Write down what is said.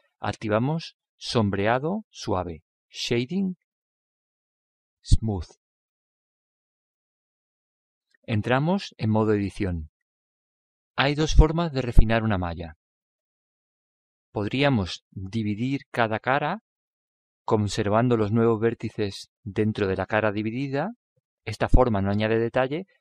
activamos sombreado suave, shading smooth. Entramos en modo edición. Hay dos formas de refinar una malla. Podríamos dividir cada cara conservando los nuevos vértices dentro de la cara dividida. Esta forma no añade detalle,